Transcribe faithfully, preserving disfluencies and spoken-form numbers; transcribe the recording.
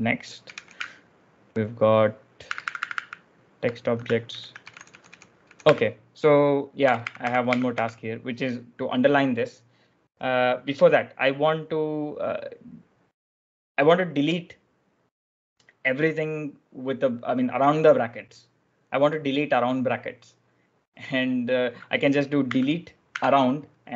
Next, we've got text objects. OK, so yeah, I have one more task here, which is to underline this. Uh, before that, I want to uh, I want to delete everything with the I mean around the brackets. I want to delete around brackets, and uh, I can just do delete around